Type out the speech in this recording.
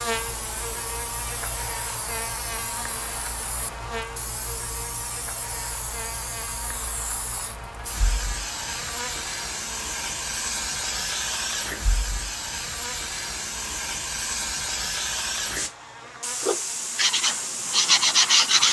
(no speech)